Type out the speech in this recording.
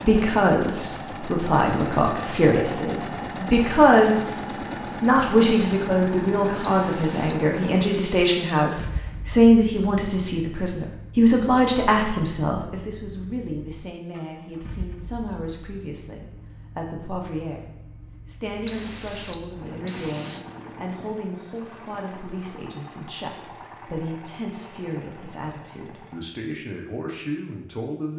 "Because," replied Lecoq furiously, "because, not wishing to disclose the real cause of his anger, he entered the station house, saying that he wanted to see the prisoner. He was obliged to ask himself if this was really the same man he had seen some hours previously at the Poivriere, standing on the threshold of the inner door and holding the whole squad of police agents in check by the intense fury of his attitude. The station at Horseshoe and told them